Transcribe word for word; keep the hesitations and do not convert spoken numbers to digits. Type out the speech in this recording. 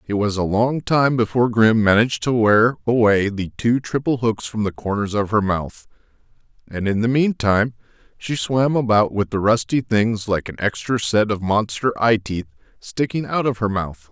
It was a long time before Grim managed to wear away the two triple hooks from the corners of her mouth. And in the meantime, she swam about with the rusty things like an extra set of monster eye teeth sticking out of her mouth.